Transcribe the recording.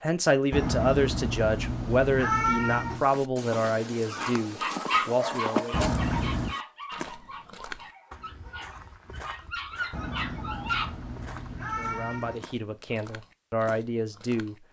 Hence I leave it to others to judge, whether it be not probable that our ideas do, whilst we are waiting. Turned round by the heat of a candle, that our ideas do,